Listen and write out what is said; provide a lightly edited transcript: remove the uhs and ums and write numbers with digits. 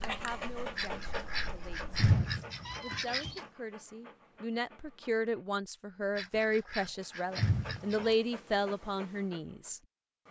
I have no objection," the lady says. With delicate courtesy, Lunete procured at once for her a very precious relic, and the lady fell upon her knees.